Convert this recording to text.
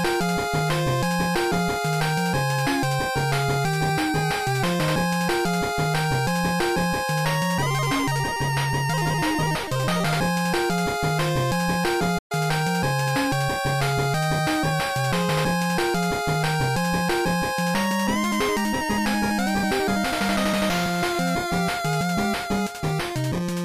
(no speech)